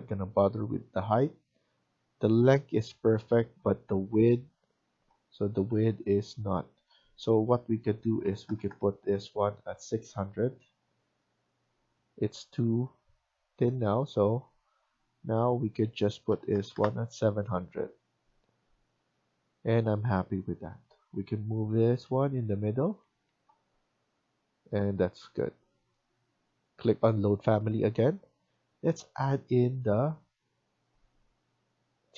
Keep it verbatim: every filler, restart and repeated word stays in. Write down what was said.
gonna bother with the height. The length is perfect, but the width, so the width is not. So what we could do is we could put this one at six hundred. It's too thin now, so now we could just put this one at seven hundred. And I'm happy with that. We can move this one in the middle. And that's good. Click on load family again. Let's add in the